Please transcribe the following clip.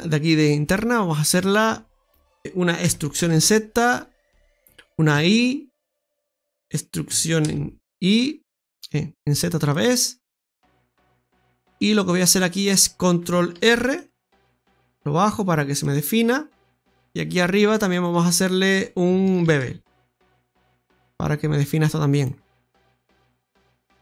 de aquí de interna vamos a hacerla una instrucción en Z, una I, instrucción en I, en Z otra vez. Y lo que voy a hacer aquí es control R, lo bajo para que se me defina. Y aquí arriba también vamos a hacerle un bevel para que me defina esto también.